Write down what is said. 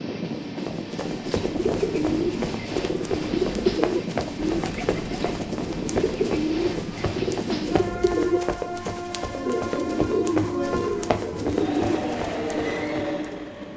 (no speech)